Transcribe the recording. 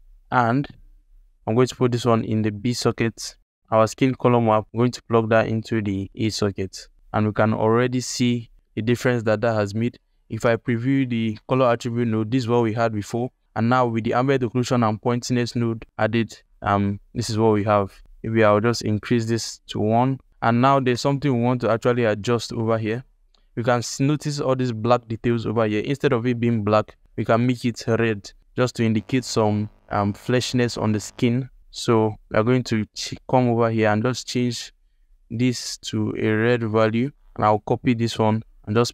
and I'm going to put this one in the B socket. Our skin color map, I'm going to plug that into the A socket, and we can already see the difference that has made. If I preview the color attribute node, this is what we had before, and now with the ambient occlusion and pointiness node added, this is what we have. Maybe I'll just increase this to 1, and now there's something we want to actually adjust over here. You can notice all these black details over here. Instead of it being black, we can make it red just to indicate some fleshiness on the skin. So we are going to come over here and just change this to a red value, and I'll copy this one and just